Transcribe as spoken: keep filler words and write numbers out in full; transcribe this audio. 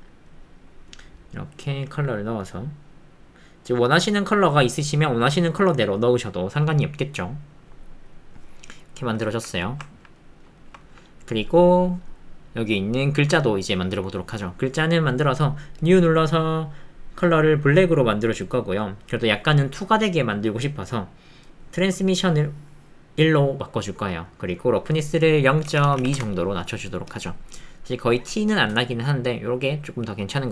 이렇게 컬러를 넣어서 이제 원하시는 컬러가 있으시면 원하시는 컬러대로 넣으셔도 상관이 없겠죠. 이렇게 만들어졌어요. 그리고 여기 있는 글자도 이제 만들어 보도록 하죠. 글자는 만들어서 뉴 눌러서 컬러를 블랙으로 만들어 줄 거고요. 그래도 약간은 투과되게 만들고 싶어서 트랜스미션을 일로 바꿔줄 거예요. 그리고 러프니스를 영 점 이 정도로 낮춰주도록 하죠. 사실 거의 티는 안 나기는 한데 요게 조금 더 괜찮은